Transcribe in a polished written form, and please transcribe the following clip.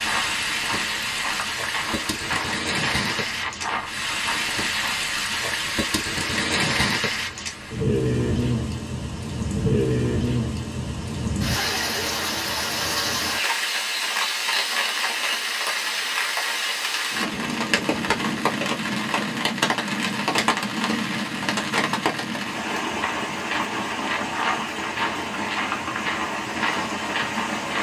(no speech)